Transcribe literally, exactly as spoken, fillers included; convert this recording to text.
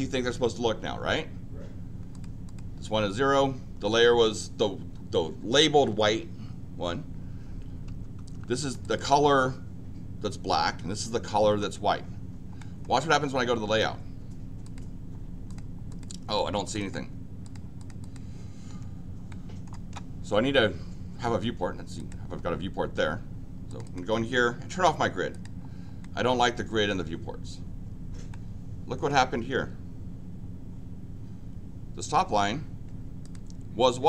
you think they're supposed to look now, right? Right. This one is zero. The layer was the, the labeled white one. This is the color that's black, and this is the color that's white. Watch what happens when I go to the layout. Oh, I don't see anything. So I need to have a viewport. Let's see if I've got a viewport there. So I'm going to go in here and turn off my grid. I don't like the grid and the viewports. Look what happened here. The stop line was what?